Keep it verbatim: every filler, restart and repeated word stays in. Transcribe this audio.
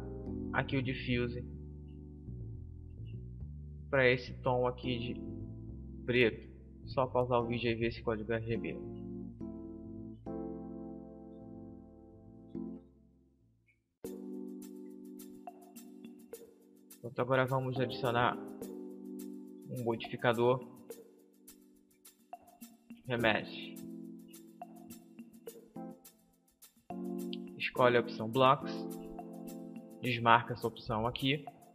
aqui o diffuse para esse tom aqui de preto. Só pausar o vídeo e ver esse código R G B. Então agora vamos adicionar um modificador Remesh. Escolhe a opção Blocks, desmarca essa opção aqui